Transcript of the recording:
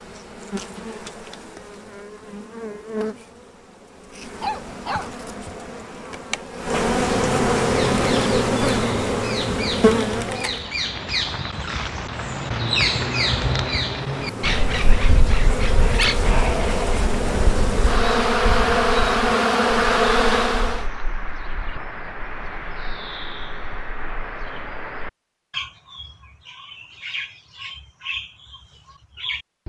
(no speech)